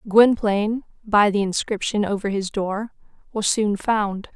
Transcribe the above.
Gwynplaine, by the inscription over his door, was soon found.